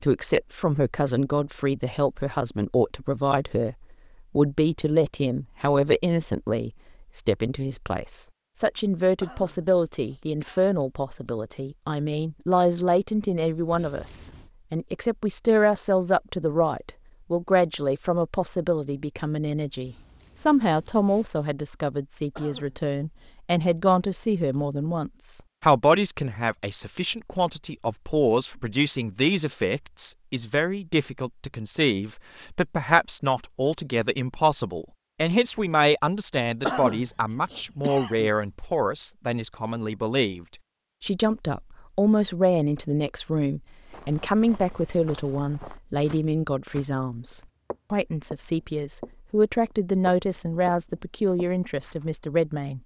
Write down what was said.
to accept from her cousin Godfrey the help her husband ought to provide her would be to let him, however innocently, step into his place. Such inverted possibility, the infernal possibility, lies latent in every one of us, and except we stir ourselves up to the right, will gradually from a possibility become an energy. Somehow Tom also had discovered Sepia's return, and had gone to see her more than once. How bodies can have a sufficient quantity of pores for producing these effects is very difficult to conceive, but perhaps not altogether impossible, and hence we may understand that bodies are much more rare and porous than is commonly believed. She jumped up, almost ran into the next room, and coming back with her little one, laid him in Godfrey's arms. Acquaintance of Sepia's, who attracted the notice and roused the peculiar interest of Mr. Redmayne.